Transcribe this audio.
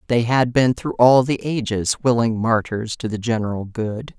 They had been through all the ages willing martyrs to the general good.